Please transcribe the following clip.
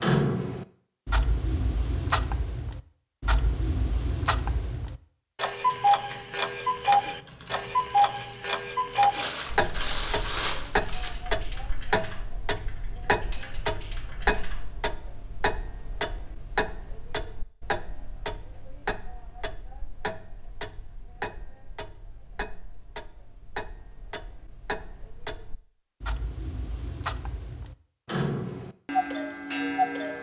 (no speech)